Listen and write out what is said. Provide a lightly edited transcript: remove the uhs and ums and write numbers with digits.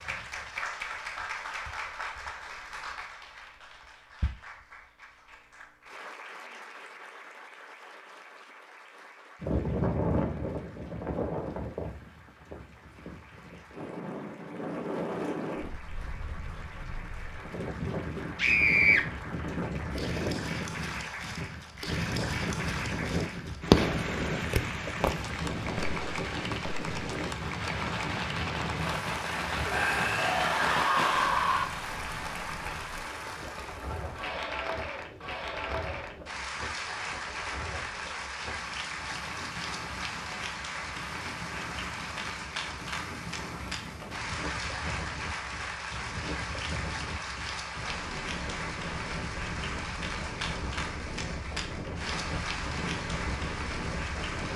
(no speech)